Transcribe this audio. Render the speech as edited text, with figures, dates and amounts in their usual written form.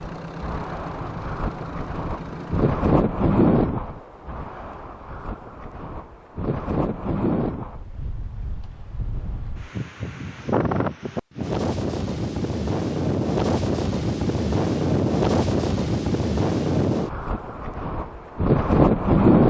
(no speech)